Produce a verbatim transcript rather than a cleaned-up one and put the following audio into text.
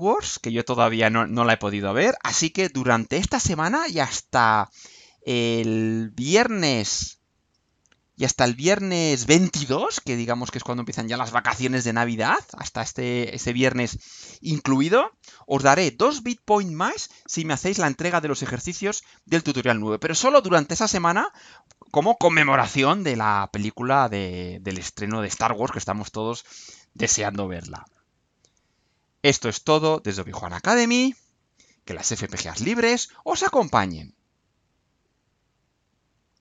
Wars, que yo todavía no, no la he podido ver. Así que durante esta semana y hasta el viernes... Y hasta el viernes veintidós, que digamos que es cuando empiezan ya las vacaciones de Navidad, hasta este, este viernes incluido, os daré dos Bitpoint más si me hacéis la entrega de los ejercicios del tutorial nueve. Pero solo durante esa semana, como conmemoración de la película de, del estreno de Star Wars, que estamos todos deseando verla. Esto es todo desde Obi-Wan Academy. Que las F P Gas libres os acompañen.